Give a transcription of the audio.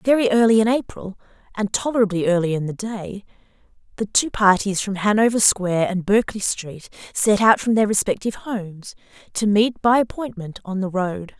Very early in April, and tolerably early in the day, the two parties from Hanover Square and Berkeley Street set out from their respective homes to meet by appointment on the road.